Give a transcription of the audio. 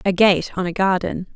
A gate on a garden.